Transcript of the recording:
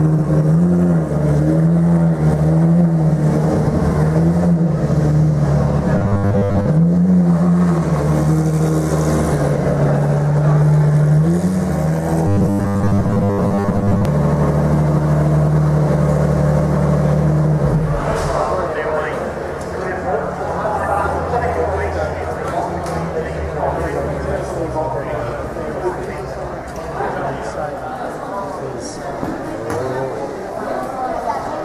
(no speech)